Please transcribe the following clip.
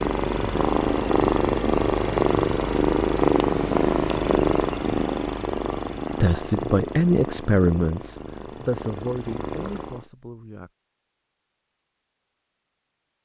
Tested by any experiments, thus avoiding any possible reaction.